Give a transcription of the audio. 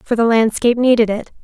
for the landscape needed it.